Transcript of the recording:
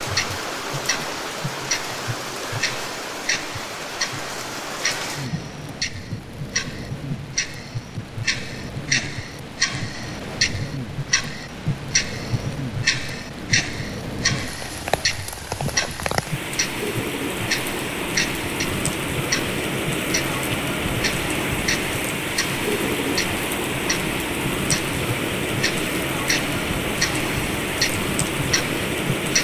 (no speech)